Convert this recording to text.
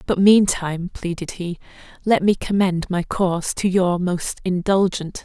But meantime, pleaded he, let me commend my course to your most indulgent